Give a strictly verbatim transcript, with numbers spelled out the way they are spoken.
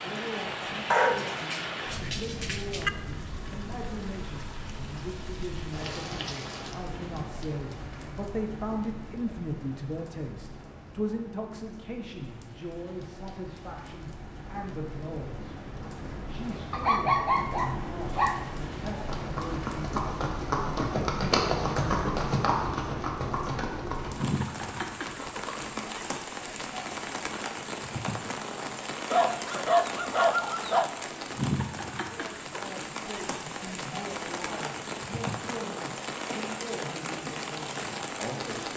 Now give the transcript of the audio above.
Tradition was authentic, I cannot say, but they found it infinitely to their taste. 'Twas intoxication, joy, satisfaction, and applause. She screamed and coughed, protesting her existence, fighting for her existence. All spoke to seem more alive, more joyous than all her limitations.